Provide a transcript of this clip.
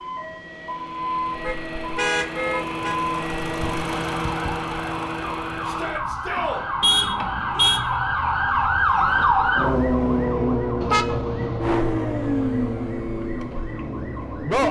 (no speech)